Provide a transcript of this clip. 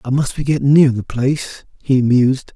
I must be getting near the place, he mused.